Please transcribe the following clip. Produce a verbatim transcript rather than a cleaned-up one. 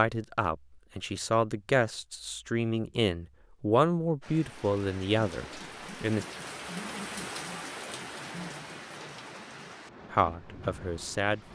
lighted up, and she saw the guests streaming in, one more beautiful than the other. In the heart of her sad